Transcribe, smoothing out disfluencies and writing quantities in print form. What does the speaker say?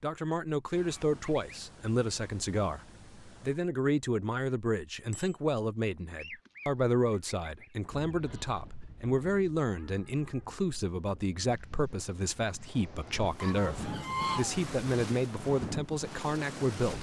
Dr. Martineau cleared his throat twice and lit a second cigar. They then agreed to admire the bridge and think well of Maidenhead. By the roadside and clambered at the top, and were very learned and inconclusive about the exact purpose of this vast heap of chalk and earth. This heap that men had made before the temples at Karnak were built,